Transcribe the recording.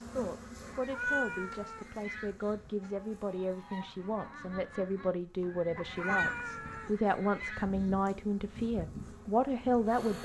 thought, what if hell be just a place where God gives everybody everything she wants and lets everybody do whatever she likes, without once coming nigh to interfere? What a hell that would be.